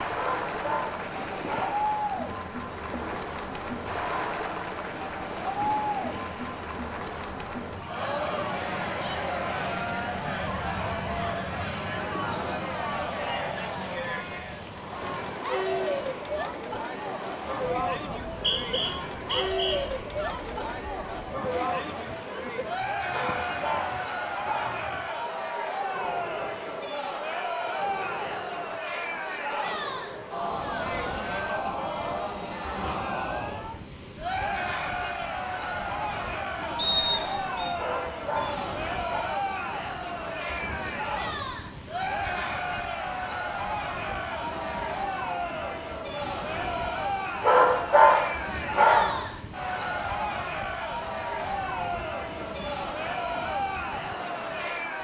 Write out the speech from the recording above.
(no speech)